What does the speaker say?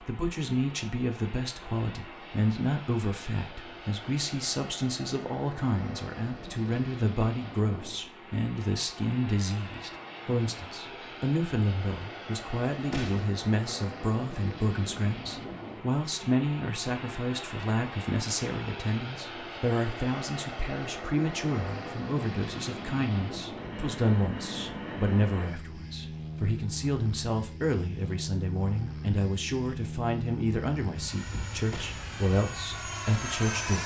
The butcher's meat should be of the best quality, and not over-fat, as greasy substances of all kinds are apt to render the body gross and the skin diseased. For instance, a Newfoundland boy was quietly eating his mess of broth and broken scraps. Whilst many are sacrificed for lack of necessary attendance, there are thousands who perish prematurely from overdoses of kindness. 'Twas done once, but never afterwards, for he concealed himself early every Sunday morning, and I was sure to find him either under my seat at church, or else at the church door.